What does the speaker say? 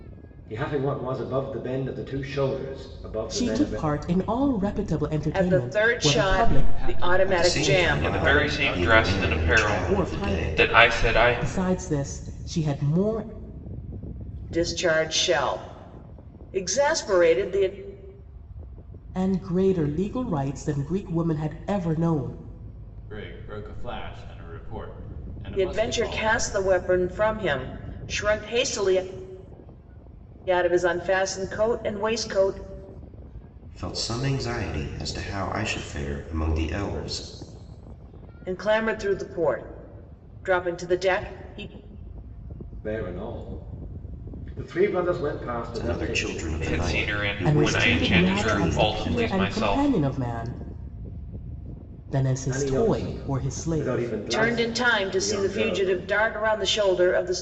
Having what was above the bend of the two shoulders, she took part in all reputable entertainment. At the third shot, the automatic jam. In the very same dress and apparel that I said I... Besides this, she had more... Discharged shell. Exasperated the... And greater legal rights than Greek women had ever known. Greg broke a flash and a report. The adventurer cast the weapon from him, shrugged hastily out of his unfastened coat and waistcoat. Felt some anxiety as to how I should fare among the elves. And clambered through the port. Dropping to the deck, he... There and all. The three brothers went past another children of the night. I had seen her in when I enchanted her ultimately as myself. Companion of man. Then as his toy or his slave. Turned in time to see the fugitive dart around the shoulder of the